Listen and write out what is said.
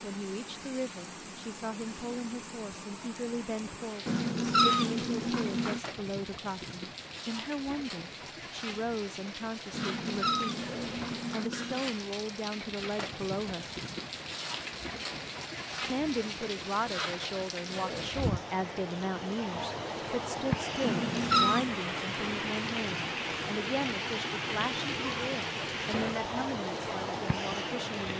When he reached the river, she saw him pulling his horse and eagerly bend forward, looking into a pool just below the crossing. In her wonder, she rose unconsciously to her feet, and a stone rolled down to the ledge below her. Pan didn't put his rod over his shoulder and walk ashore, as did the mountaineers, but stood still, winding something with one hand, and again the fish would flash into the air, and then that humming would start again while the fishermen